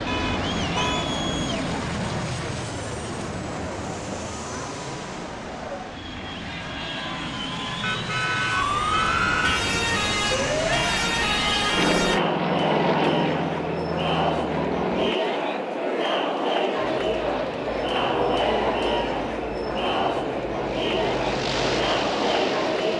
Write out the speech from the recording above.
(no speech)